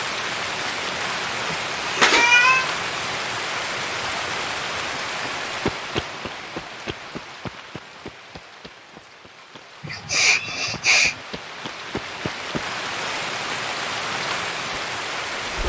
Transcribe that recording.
(no speech)